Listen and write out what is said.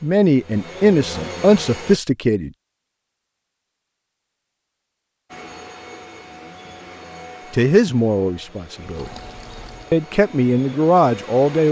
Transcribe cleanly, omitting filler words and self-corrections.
Many an innocent, unsophisticated to his moral responsibility. It kept me in the garage all day